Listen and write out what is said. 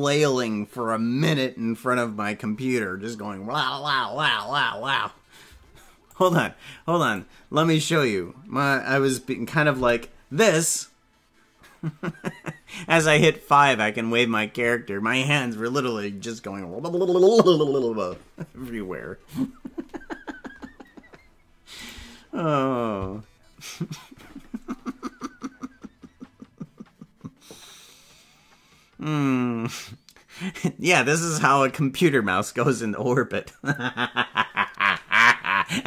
flailing for a minute in front of my computer, just going wow, wow, wow, wow, wow. Hold on. Let me show you. I was being kind of like this. As I hit 5, I can wave my character. My hands were literally just going everywhere. Oh. Yeah, this is how a computer mouse goes into orbit.